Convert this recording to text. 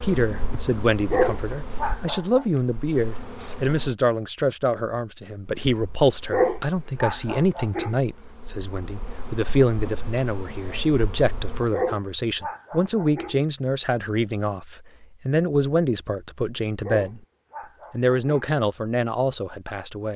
"Peter," said Wendy the comforter, "I should love you in the beard." And Mrs. Darling stretched out her arms to him, but he repulsed her. "I don't think I see anything tonight," says Wendy, with a feeling that if Nana were here, she would object to further conversation. Once a week, Jane's nurse had her evening off, and then it was Wendy's part to put Jane to bed. And there was no kennel, for Nana also had passed away.